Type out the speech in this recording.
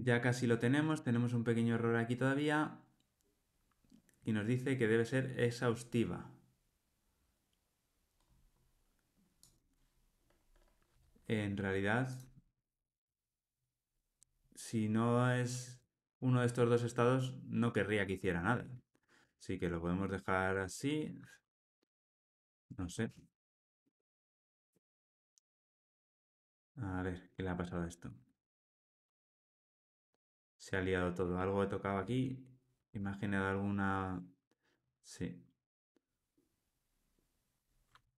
Ya casi lo tenemos un pequeño error aquí todavía y nos dice que debe ser exhaustiva. En realidad, si no es uno de estos dos estados, no querría que hiciera nada. Así que lo podemos dejar así. No sé. A ver, ¿qué le ha pasado a esto? Se ha liado todo. Algo he tocado aquí. Imagen de alguna... Sí.